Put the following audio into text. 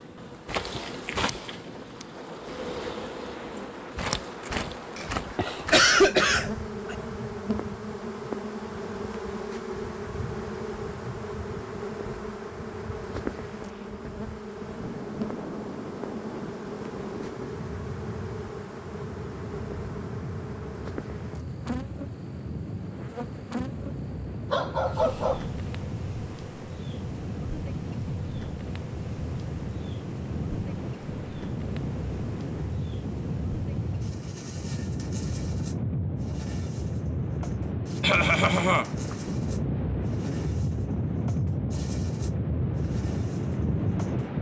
(no speech)